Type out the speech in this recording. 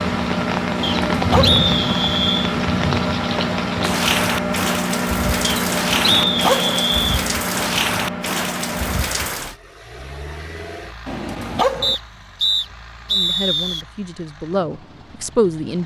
On the head of one of the fugitives below, exposed the